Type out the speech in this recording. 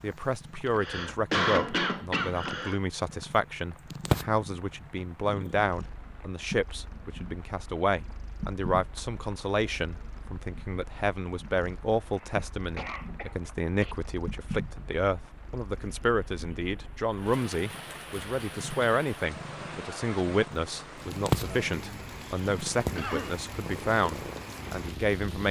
The oppressed Puritans reckoned up, not without a gloomy satisfaction, the houses which had been blown down, and the ships which had been cast away, and derived some consolation from thinking that heaven was bearing awful testimony against the iniquity which afflicted the earth. One of the conspirators, indeed, John Rumsey, was ready to swear anything, but a single witness was not sufficient, and no second witness could be found, and he gave information